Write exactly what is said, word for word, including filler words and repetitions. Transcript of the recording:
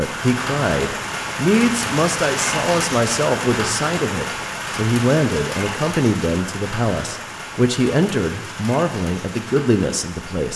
he cried, "Needs must I solace myself with the sight of it." So he landed and accompanied them to the palace, which he entered, marveling at the goodliness of the place.